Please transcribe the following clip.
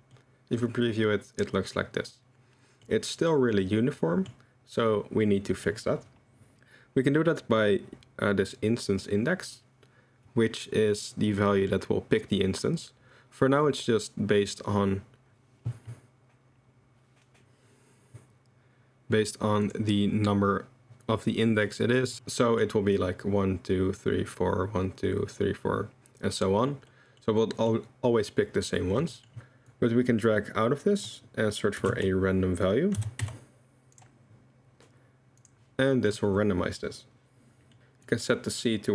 If we preview it, it looks like this. It's still really uniform, so we need to fix that. We can do that by this instance index, which is the value that will pick the instance. For now, it's just based on the number of the index it is. So it will be like 1, 2, 3, 4, 1, 2, 3, 4, and so on. So we'll always pick the same ones. But we can drag out of this and search for a random value. And this will randomize this. You can set the C to